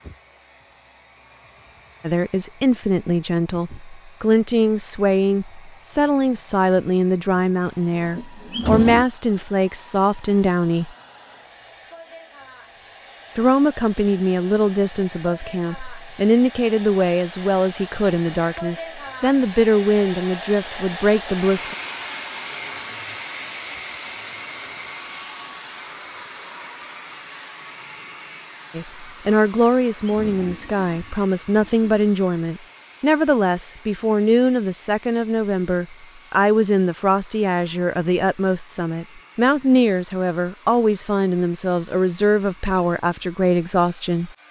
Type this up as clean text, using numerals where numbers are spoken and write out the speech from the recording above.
Heather is infinitely gentle, glinting, swaying, settling silently in the dry mountain air, or massed in flakes soft and downy. Jerome accompanied me a little distance above camp and indicated the way as well as he could in the darkness. Then the bitter wind and the drift would break the blissful. And our glorious morning in the sky promised nothing but enjoyment. Nevertheless, before noon of the 2nd of November, I was in the frosty azure of the utmost summit. Mountaineers, however, always find in themselves a reserve of power after great exhaustion.